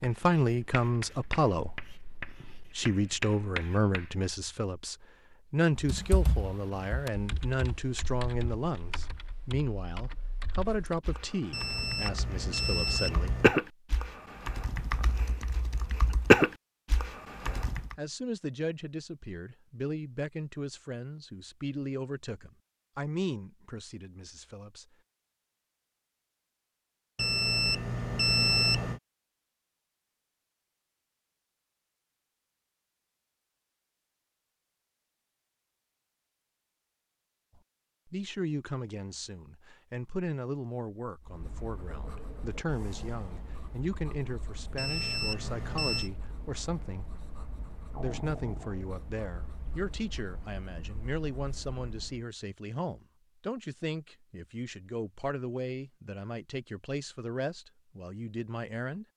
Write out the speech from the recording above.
And finally comes Apollo. She reached over and murmured to Mrs. Phillips, "None too skillful on the lyre, and none too strong in the lungs." Meanwhile, "How about a drop of tea?" asked Mrs. Phillips suddenly. As soon as the judge had disappeared, Billy beckoned to his friends, who speedily overtook him. "I mean," proceeded Mrs. Phillips, "be sure you come again soon, and put in a little more work on the foreground. The term is young, and you can enter for Spanish or psychology or something. There's nothing for you up there. Your teacher, I imagine, merely wants someone to see her safely home. Don't you think, if you should go part of the way, that I might take your place for the rest, while you did my errand?"